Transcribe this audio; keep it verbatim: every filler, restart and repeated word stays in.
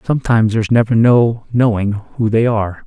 Sometimes there's never no knowing who they are.